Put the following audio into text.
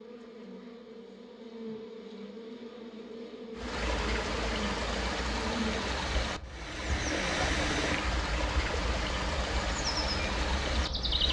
(no speech)